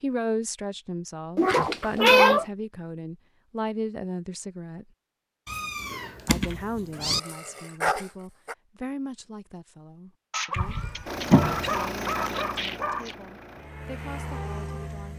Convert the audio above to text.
He rose, stretched himself, buttoned on his heavy coat, and lighted another cigarette. I've been hounded out of my skin by people very much like that fellow. They crossed the hall to the drawing